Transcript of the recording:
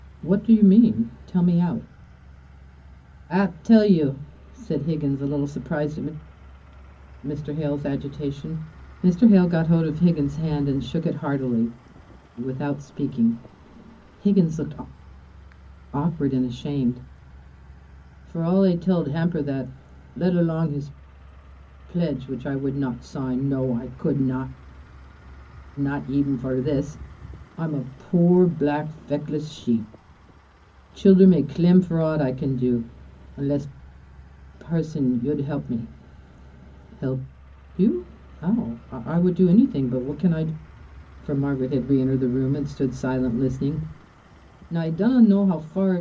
What do you mean? Tell me out. I'll tell you, said Higgins, a little surprised at Mr. Hale's agitation. Mr. Hale got hold of Higgins' hand and shook it heartily, without speaking. Higgins looked awkward and ashamed. For all I told Hamper that, let alone his pledge, which I would not sign. No, I could not. Not even for this. I'm a poor, black, feckless sheep. Children may climb for aught I can do, unless, Parson, you'd help me. Help you? How? I would do anything, but what can I do? For Margaret had re-entered the room and stood silent, listening. Now, I don't know how far